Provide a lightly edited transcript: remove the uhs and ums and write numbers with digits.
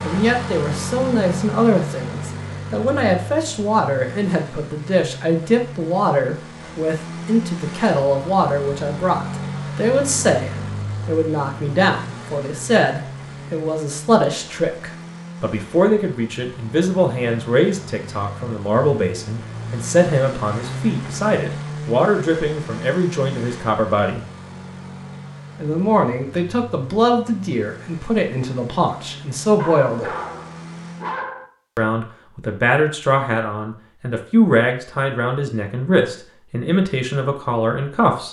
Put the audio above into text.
and yet they were so nice and other things that when I had fetched water and had put the dish, I dipped the water into the kettle of water which I brought. They would say they would knock me down, for they said it was a sluttish trick. But before they could reach it, invisible hands raised Tik-Tok from the marble basin and set him upon his feet beside it, water dripping from every joint of his copper body. In the morning, they took the blood of the deer and put it into the paunch, and so boiled it. Round with a battered straw hat on, and a few rags tied round his neck and wrist, in imitation of a collar and cuffs.